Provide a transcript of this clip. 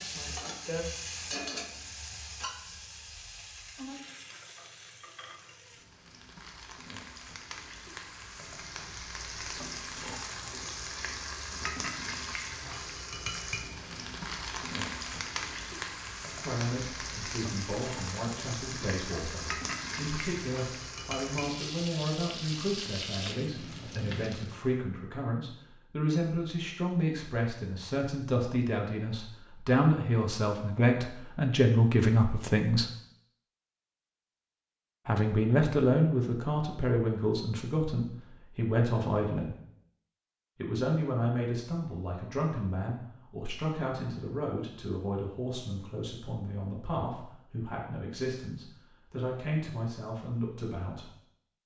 And after Bernard is feeding Paul from Whitechapel to Bayswater. In particular, I remarked a little more about to increase their families. An event of frequent recurrence, the resemblance is strongly expressed in a certain dusty dowdiness, down-at-heel self-neglect, and general giving up of things. Having been left alone with the cart of periwinkles and forgotten, he went off idling. It was only when I made a stumble like a drunken man, or struck out into the road to avoid a horseman close upon me on the path, who had no existence, that I came to myself and looked about.